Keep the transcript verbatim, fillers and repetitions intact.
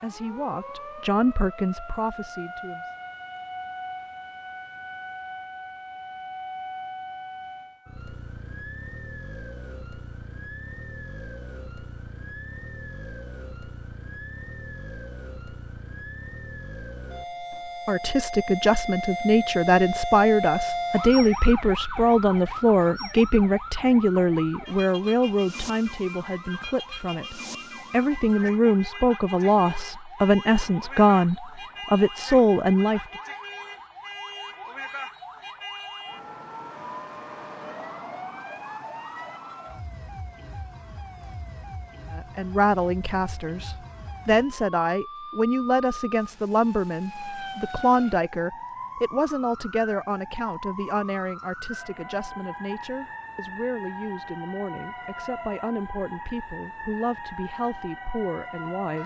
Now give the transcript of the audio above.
As he walked, John Perkins prophesied to himself. Artistic adjustment of nature that inspired us. A daily paper sprawled on the floor, gaping rectangularly where a railroad timetable had been clipped from it. Everything in the room spoke of a loss, of an essence gone, of its soul and life. And rattling casters. Then, said I, when you led us against the lumberman, the Klondiker, it wasn't altogether on account of the unerring artistic adjustment of nature. It is rarely used in the morning, except by unimportant people who love to be healthy, poor, and wise.